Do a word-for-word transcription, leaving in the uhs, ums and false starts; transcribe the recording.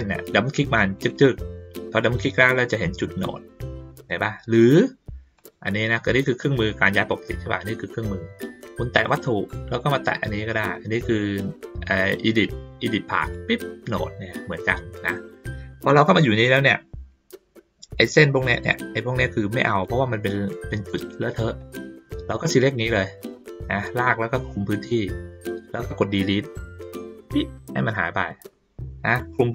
เนี่ยดับเบิลคลิกมันจึ๊กๆพอดับเบิลคลิกแล้วเราจะเห็นจุดโหนดเห็นปะหรืออันนี้นะก็นี่คือเครื่องมือการย้ายปกติใช่ป่ะนี่คือเครื่องมือคุณแตะวัตถุแล้วก็มาแตะอันนี้ก็ได้อันนี้คือเอ่อ edit edit part ปิ๊บโหนดเนี่ยเหมือนกันนะพอเราเข้ามาอยู่นี้แล้วเนี่ยไอ้เส้นพวกเนี้ยเนี่ยไอ้พวกเนี้ยคือไม่เอาเพราะว่ามันเป็นเป็นจุดเลอะเทอะเราก็ select นี้เลยนะลากแล้วก็คุมพื้นที่แล้วก็กด delete ปิ๊บให้มันหายไปนะคุม